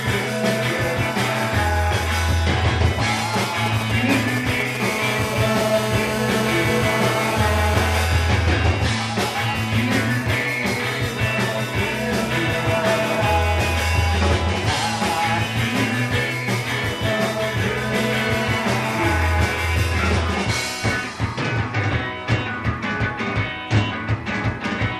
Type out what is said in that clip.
(no speech)